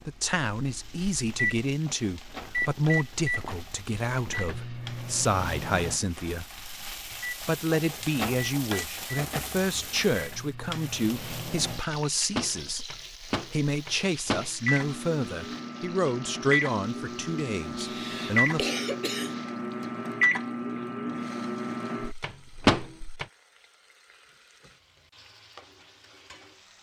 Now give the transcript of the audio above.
The town is easy to get into, but more difficult to get out of, sighed Hyacinthia. But let it be as you wish, for at the first church we come to, his power ceases. He may chase us no further. He rode straight on for 2 days, and on the...